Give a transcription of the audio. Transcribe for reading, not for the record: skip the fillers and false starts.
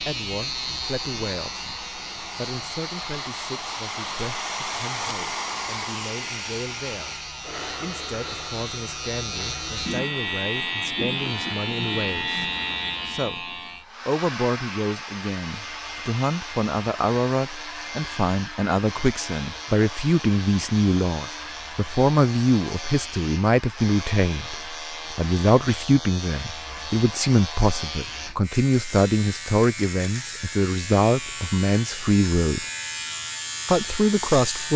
Edward fled to Wales, but in 1326 was requested to come home and remain in jail there. Instead of causing a scandal, was staying away and spending his money in Wales. So, overboard he goes again, to hunt for another Ararat and find another quicksand. By refuting these new laws, the former view of history might have been retained, but without refuting them, it would seem impossible to continue studying historic events as the result of man's free will. Cut through the crust